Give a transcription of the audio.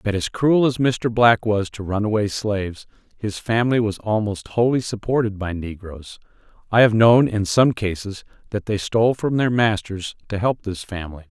But as cruel as Mr. Black was to runaway slaves, his family was almost wholly supported by Negroes. I have known in some cases that they stole from their masters to help this family.